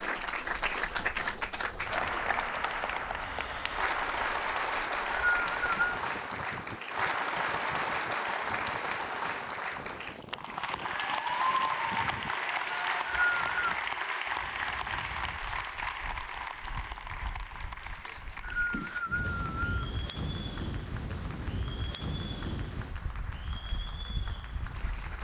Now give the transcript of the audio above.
(no speech)